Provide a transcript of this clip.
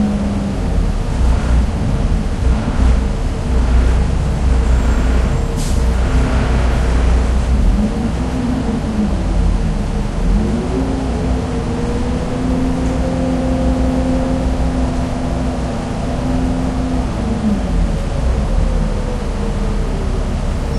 (no speech)